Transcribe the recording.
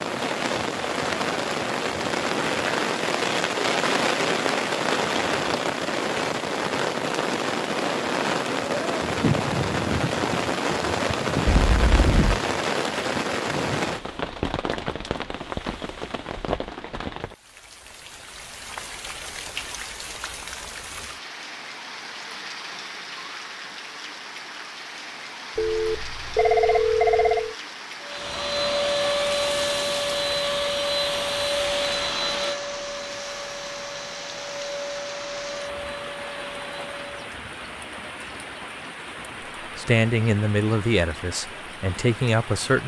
Standing in the middle of the edifice and taking up a certain